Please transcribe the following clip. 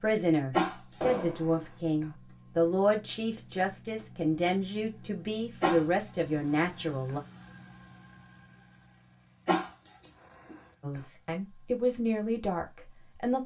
"Prisoner," said the Dwarf King, "the Lord Chief Justice condemns you to be for the rest of your natural life." It was nearly dark, and the